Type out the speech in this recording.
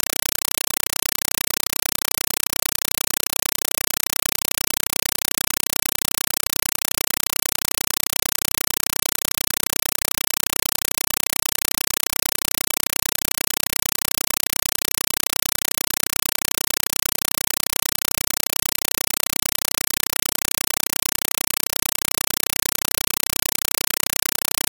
(no speech)